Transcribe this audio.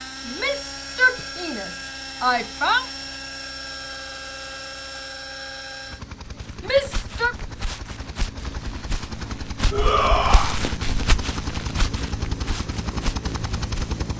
Mr. Penis, I found Mr.